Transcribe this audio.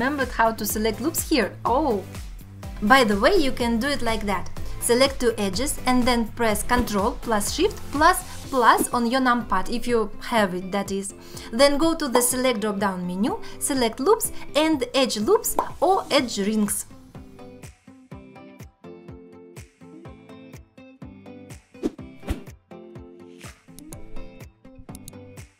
Remembered how to select loops here. Oh, by the way, you can do it like that. Select two edges and then press Ctrl plus Shift plus on your numpad, if you have it, that is. Then go to the Select drop-down menu, select loops and edge loops or edge rings.